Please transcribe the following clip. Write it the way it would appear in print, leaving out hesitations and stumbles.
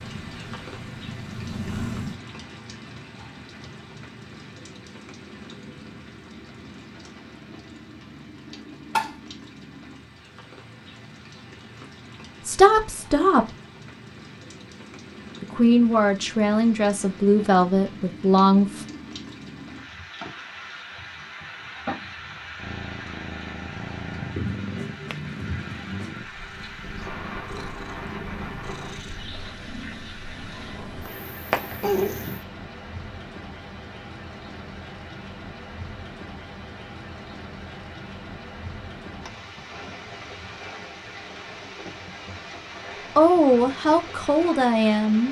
Stop! Stop! The queen wore a trailing dress of blue velvet with long Oh, how cold I am!